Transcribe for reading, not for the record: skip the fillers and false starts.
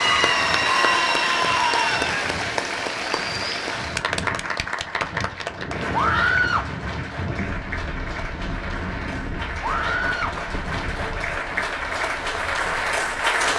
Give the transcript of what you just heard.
(no speech)